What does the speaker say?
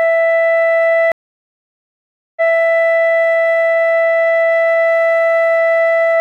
(no speech)